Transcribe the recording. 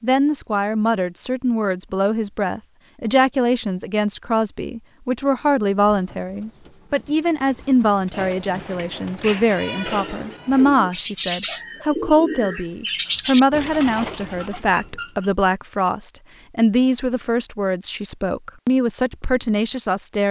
Then the Squire muttered certain words below his breath, ejaculations against Crosbie, which were hardly voluntary, but even as involuntary ejaculations were very improper. "Mamma," she said, "how cold they'll be!" Her mother had announced to her the fact of the black frost, and these were the first words she spoke. "Me with such pertinacious austerity!"